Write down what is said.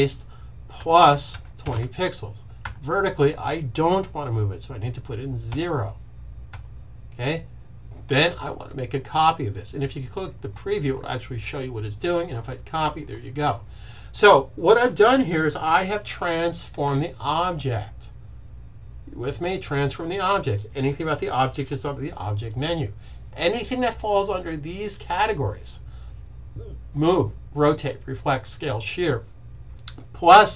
plus 20 pixels. Vertically, I don't want to move it, so I need to put in 0. Okay? Then I want to make a copy of this. And if you click the preview, it will actually show you what it's doing. And if I copy, there you go. So what I've done here is I have transformed the object. You with me? Transform the object. Anything about the object is under the object menu. Anything that falls under these categories, move, rotate, reflect, scale, shear, plus